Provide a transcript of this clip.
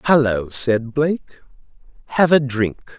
"Hello," said Blake. "Have a drink."